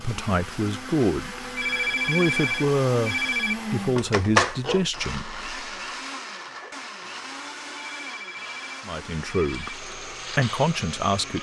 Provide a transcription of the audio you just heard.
appetite was good, or if also his digestion might intrude, and conscience ask